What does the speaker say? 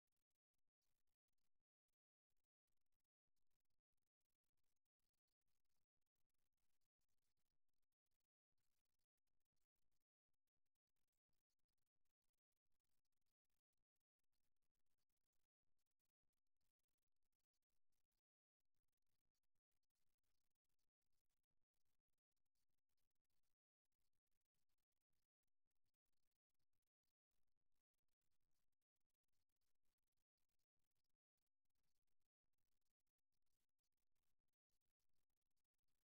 (no speech)